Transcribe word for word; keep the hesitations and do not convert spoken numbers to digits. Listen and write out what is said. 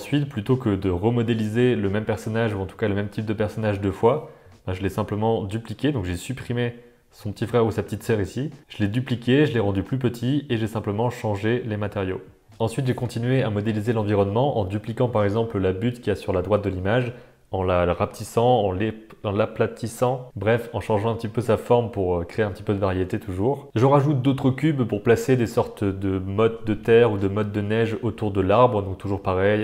Ensuite, plutôt que de remodéliser le même personnage, ou en tout cas le même type de personnage deux fois, ben, je l'ai simplement dupliqué, donc j'ai supprimé son petit frère ou sa petite sœur ici. Je l'ai dupliqué, je l'ai rendu plus petit et j'ai simplement changé les matériaux. Ensuite, j'ai continué à modéliser l'environnement en dupliquant par exemple la butte qu'il y a sur la droite de l'image, en la rapetissant, en l'aplatissant, bref, en changeant un petit peu sa forme pour créer un petit peu de variété toujours. Je rajoute d'autres cubes pour placer des sortes de mottes de terre ou de mottes de neige autour de l'arbre, donc toujours pareil,